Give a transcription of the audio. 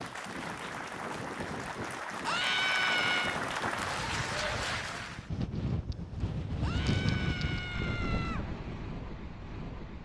(no speech)